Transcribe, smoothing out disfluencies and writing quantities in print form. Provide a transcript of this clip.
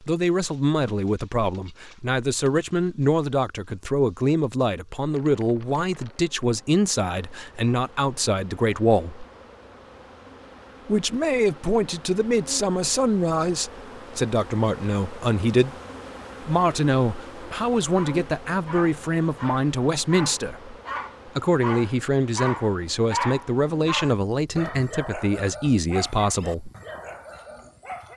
Though they wrestled mightily with the problem, neither Sir Richmond nor the doctor could throw a gleam of light upon the riddle why the ditch was inside and not outside the Great Wall. "Which may have pointed to the midsummer sunrise," said Dr. Martineau, unheeded. "Martineau, how is one to get the Avebury frame of mind to Westminster?" Accordingly, he framed his enquiry so as to make the revelation of a latent antipathy as easy as possible.